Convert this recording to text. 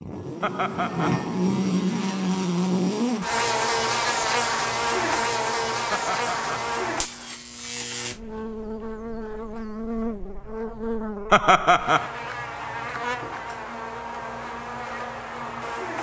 (no speech)